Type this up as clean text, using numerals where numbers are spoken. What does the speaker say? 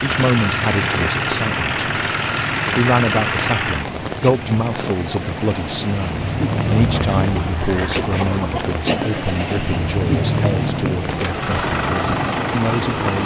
Each moment added to his excitement. He ran about the sapling, gulped mouthfuls of the bloody snow, and each time he paused for a moment with his open, dripping jaws held toward the nose of